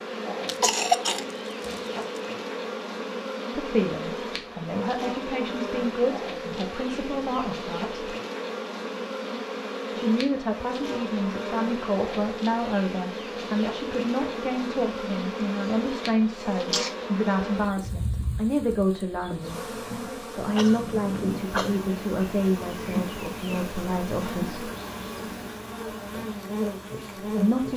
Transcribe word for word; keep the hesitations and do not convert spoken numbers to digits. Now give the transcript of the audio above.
The feeling. I know her education's been good, and her principles are of that. She knew that her pleasant evenings at family court were now over, and yet she could not again talk to him in an unrestrained tone and without embarrassment. I never go to London, so I am not likely to be able to avail myself of your polite offers. I'm not